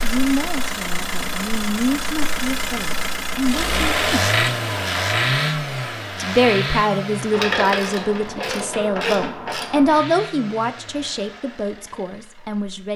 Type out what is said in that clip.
de mostra no início na very proud of his little daughter's ability to sail a boat, and although he watched her shape the boat's course and was ready